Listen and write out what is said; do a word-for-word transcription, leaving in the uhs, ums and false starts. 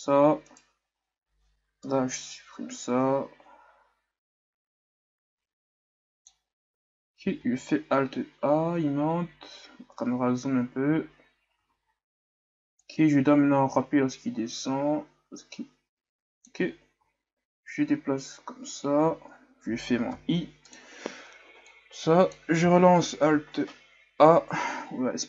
ça. Là, je supprime ça. Ok, je fais Alt A, il monte. La caméra zoom un peu. Ok, je dois maintenant rappeler ce qui descend. Ok, ok. Je déplace comme ça. Je fais mon I. Ça, je relance Alt A. Ouais,